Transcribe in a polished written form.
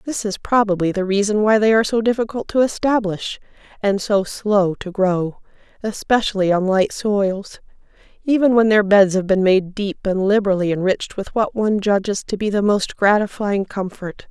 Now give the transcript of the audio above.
This is probably the reason why they are so difficult to establish and so slow to grow, especially on light soils. Even when their beds have been made deep and liberally enriched with what one judges to be the most gratifying comfort,